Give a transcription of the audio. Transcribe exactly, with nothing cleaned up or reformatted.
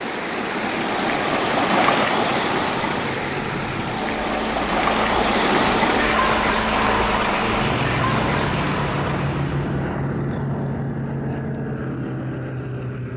(no speech)